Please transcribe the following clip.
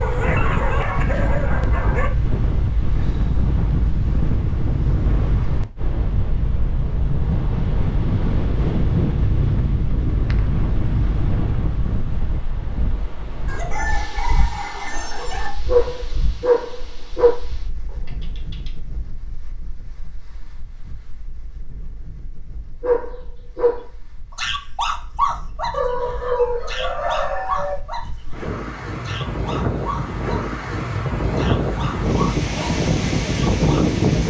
(no speech)